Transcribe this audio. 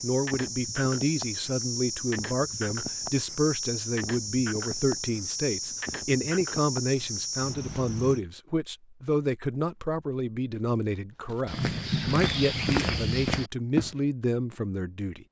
nor would it be found easy suddenly to embark them, dispersed as they would be over 13 states, in any combinations founded upon motives which, though they could not properly be denominated corrupt, might yet be of a nature to mislead them from their duty.